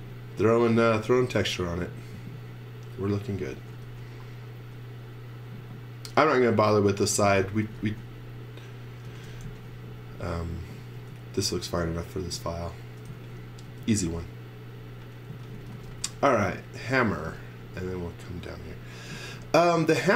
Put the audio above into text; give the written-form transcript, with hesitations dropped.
Throwing texture on it. We're looking good. I'm not gonna bother with the side. This looks fine enough for this file. Easy one. All right, hammer, and then we'll come down here. The hammer.